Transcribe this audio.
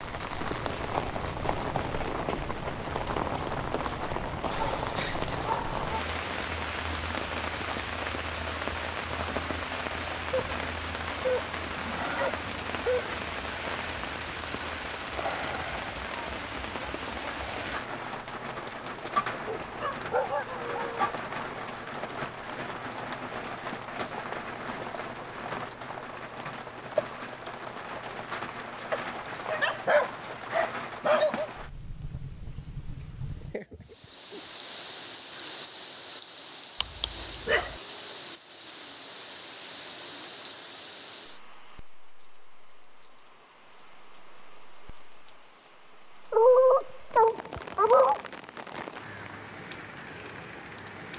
(no speech)